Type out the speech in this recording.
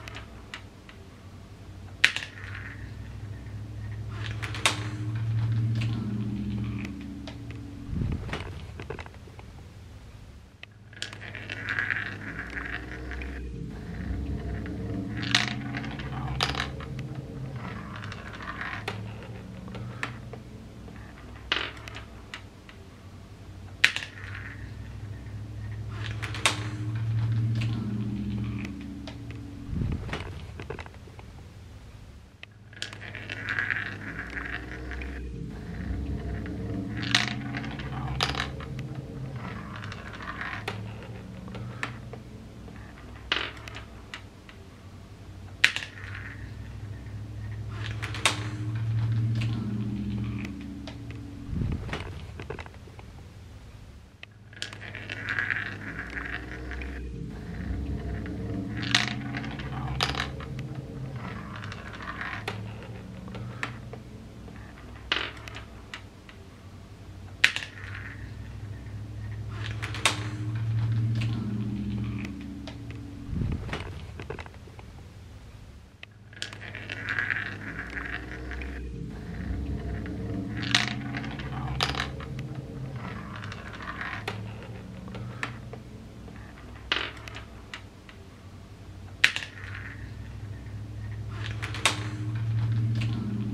(no speech)